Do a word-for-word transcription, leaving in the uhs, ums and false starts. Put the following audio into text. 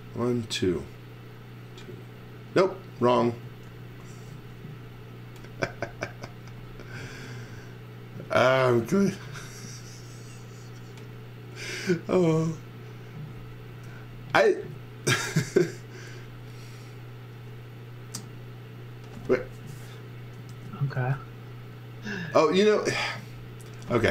One, two. two. Nope, wrong. Ah, good. Oh. I... Wait. Okay. Oh, you know... Okay.